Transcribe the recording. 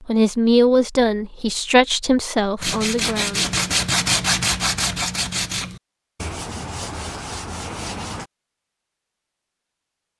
When his meal was done, he stretched himself on the ground.